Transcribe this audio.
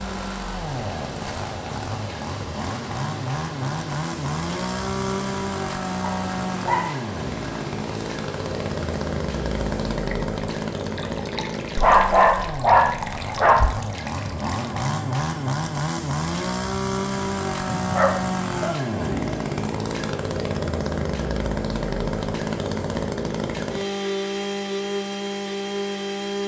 (no speech)